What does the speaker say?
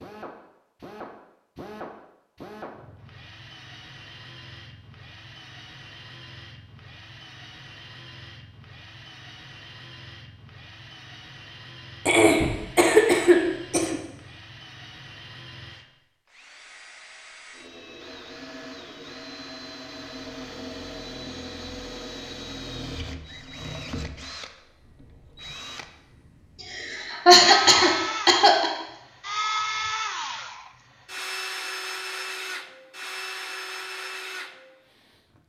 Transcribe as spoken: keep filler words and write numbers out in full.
(no speech)